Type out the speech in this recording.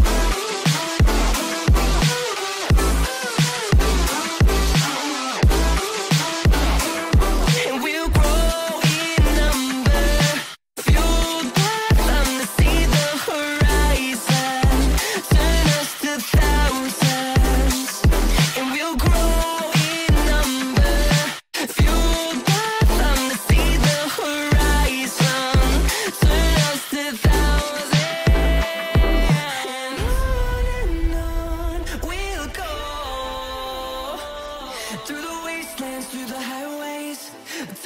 Through the wastelands, through the highways.